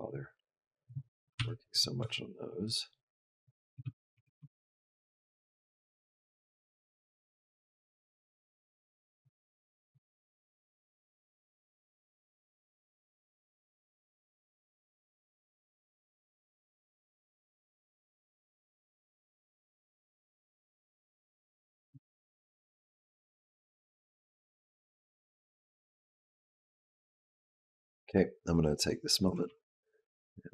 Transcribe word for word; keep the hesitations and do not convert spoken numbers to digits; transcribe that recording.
bother working so much on those. Okay, I'm going to take this moment